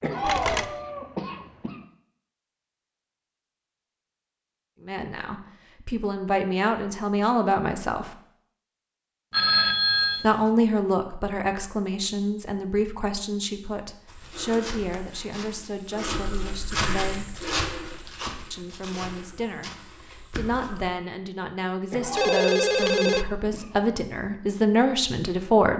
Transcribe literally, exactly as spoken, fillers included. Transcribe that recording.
Man now. People invite me out and tell me all about myself. Not only her look, but her exclamations and the brief questions she put showed Pierre that she understood just what he wished to convey. From one's dinner did not then and do not now exist for those for whom the purpose of a dinner is the nourishment it affords.